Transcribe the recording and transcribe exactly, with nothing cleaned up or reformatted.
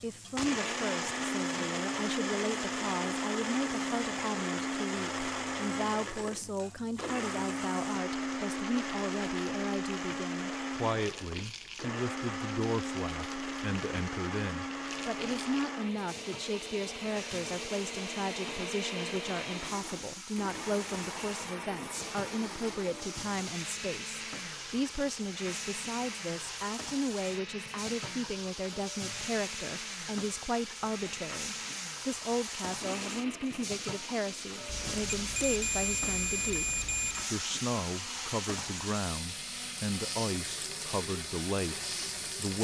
If from the first, says Lear, I should relate the cause, I would make a heart of adamant to weep. And thou, poor soul, kind-hearted as thou art, dost weep already ere I do begin. Quietly, he lifted the door flap and entered in. But it is not enough that Shakespeare's characters are placed in tragic positions which are impossible, do not flow from the course of events, are inappropriate to time and space. These personages, besides this, act in a way which is out of keeping with their definite character, and is quite arbitrary. This Oldcastle had once been convicted of heresy, and had been saved by his friend the Duke. The snow covered the ground, and ice covered the lake. The